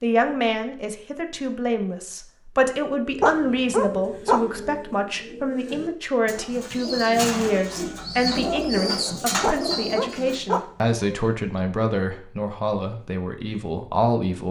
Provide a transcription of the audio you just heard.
The young man is hitherto blameless, but it would be unreasonable to expect much from the immaturity of juvenile years and the ignorance of princely education. As they tortured my brother, Norhala, they were evil, all evil.